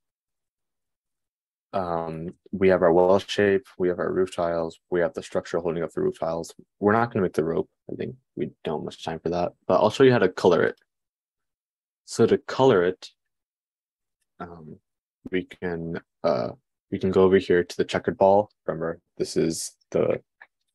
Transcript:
We have our well shape, we have our roof tiles, we have the structure holding up the roof tiles. We're not going to make the rope. I think we don't have much time for that, but I'll show you how to color it. So to color it, we can go over here to the checkered ball. Remember, this is the